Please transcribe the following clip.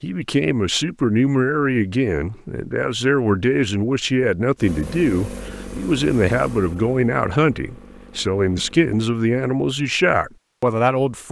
He became a supernumerary again, and as there were days in which he had nothing to do, he was in the habit of going out hunting, selling the skins of the animals he shot. Whether that old